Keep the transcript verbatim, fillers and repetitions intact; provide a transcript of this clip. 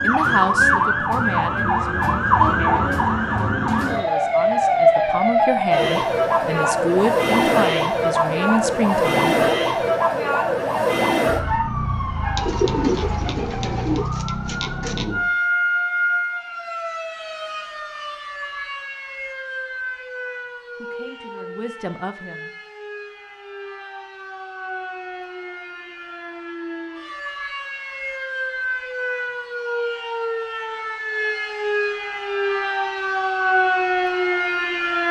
In the house lived a poor man and his wife, and he were as honest as the palm of your hand, and as good and kind as rain in springtime. Who came to learn wisdom of him.